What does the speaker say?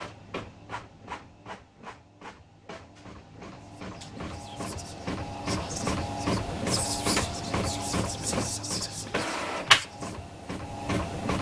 (no speech)